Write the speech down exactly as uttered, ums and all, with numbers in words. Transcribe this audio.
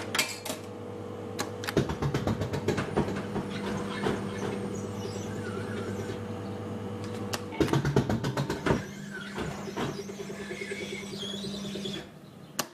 (no speech)